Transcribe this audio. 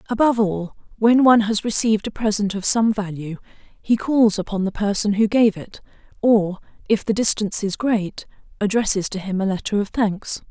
Above all, when one has received a present of some value, he calls upon the person who gave it, or, if the distance is great, addresses to him a letter of thanks.